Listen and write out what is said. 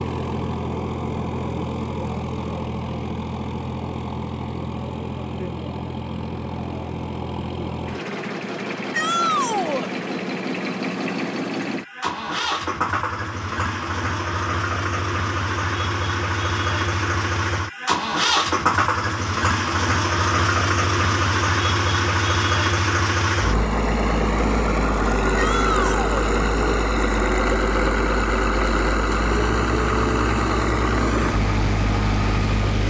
(no speech)